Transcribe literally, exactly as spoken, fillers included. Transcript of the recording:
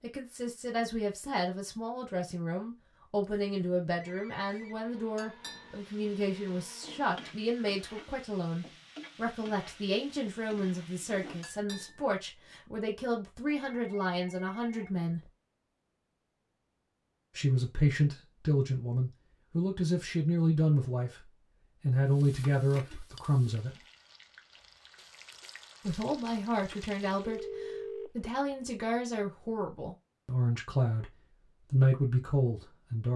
It consisted, as we have said, of a small dressing room opening into a bedroom, and when the door of communication was shut, the inmates were quite alone. Recollect the ancient Romans of the circus and the sports where they killed three hundred lions and a hundred men. She was a patient, diligent woman who looked as if she had nearly done with life and had only to gather up the crumbs of it. With all my heart, returned Albert. Italian cigars are horrible. Orange cloud. The night would be cold and dark.